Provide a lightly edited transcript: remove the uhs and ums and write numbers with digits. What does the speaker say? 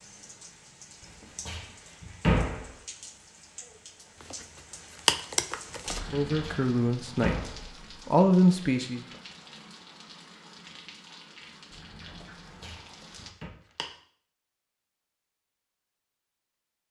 Plover, curlew, and snipe. All of them species.